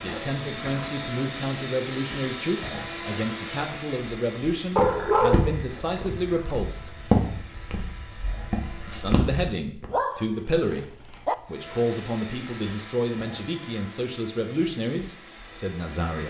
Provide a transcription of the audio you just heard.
attempted Kerensky to move counter-revolutionary troops against the capital of the revolution has been decisively repulsed. Son of the heading, to the pillory, which calls upon the people to destroy the Mensheviki and socialist revolutionaries, said Nazaria.